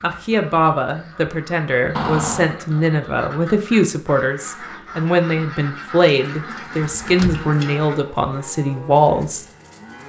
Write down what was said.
Achiababa, the pretender, was sent to Nineveh with a few supporters, and when they had been flayed, their skins were nailed upon the city walls.